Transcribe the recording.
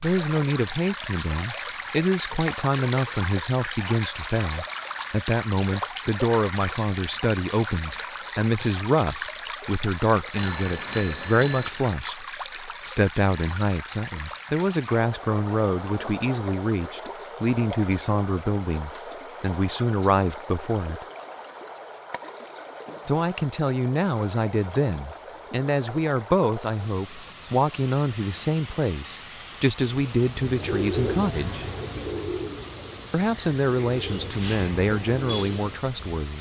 "There is no need of haste, madame; it is quite time enough when his health begins to fail." At that moment the door of my father's study opened, and Mrs. Rusk, with her dark energetic face very much flushed, stepped out in high excitement. There was a grass grown road which we easily reached, leading to the sombre building, and we soon arrived before it. "So I can tell you now as I did then, and as we are both, I hope, walking on to the same place, just as we did to the trees and cottage." Perhaps in their relations to men they are generally more trustworthy.